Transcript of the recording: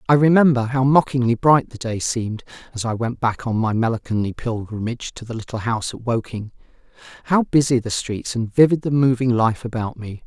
I remember how mockingly bright the day seemed as I went back on my melancholy pilgrimage to the little house at Woking. How busy the streets and vivid the moving life about me.